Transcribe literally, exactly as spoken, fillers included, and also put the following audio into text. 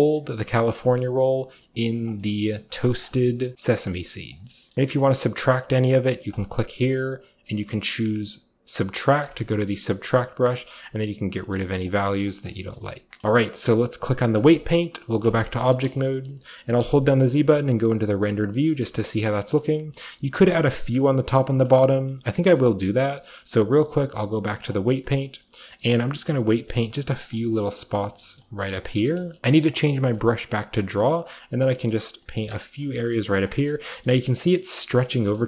the California roll in the toasted sesame seeds. And if you want to subtract any of it, you can click here and you can choose subtract to go to the subtract brush, and then you can get rid of any values that you don't like. All right, so let's click on the weight paint. We'll go back to object mode, and I'll hold down the Z button and go into the rendered view just to see how that's looking. You could add a few on the top and the bottom. I think I will do that. So real quick, I'll go back to the weight paint, and I'm just gonna weight paint just a few little spots right up here. I need to change my brush back to draw, and then I can just paint a few areas right up here. Now you can see it's stretching over